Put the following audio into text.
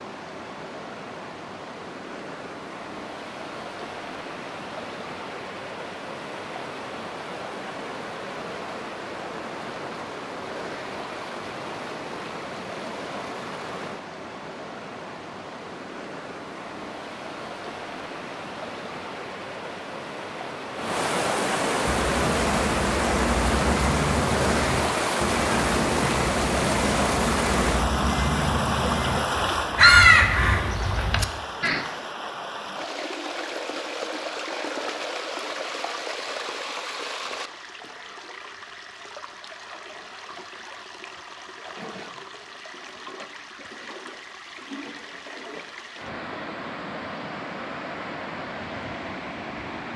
(no speech)